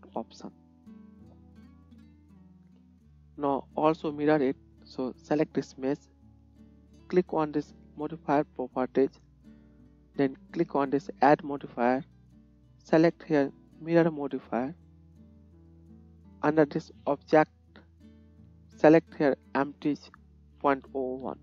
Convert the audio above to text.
option. Now also mirror it, so select this mesh, click on this modifier properties, then click on this add modifier, select here mirror modifier. Under this object, select here empty 0.01.